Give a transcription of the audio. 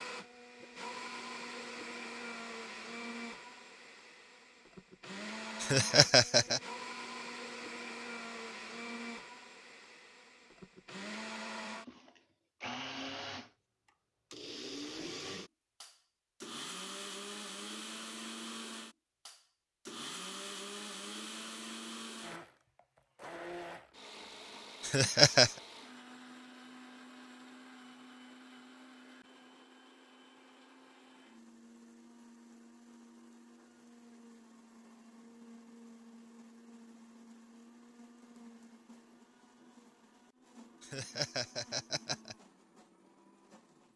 (no speech)